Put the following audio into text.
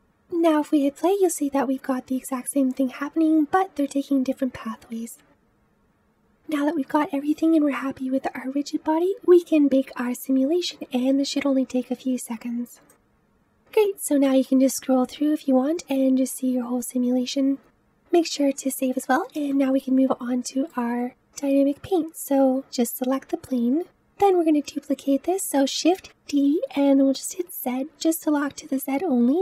Now if we hit play, you'll see that we've got the exact same thing happening, but they're taking different pathways. Now that we've got everything and we're happy with our rigid body, we can bake our simulation, and this should only take a few seconds. Great, so now you can just scroll through if you want and just see your whole simulation. Make sure to save as well, and now we can move on to our dynamic paint. So just select the plane, then we're going to duplicate this, so Shift D, and we'll just hit Z just to lock to the Z only.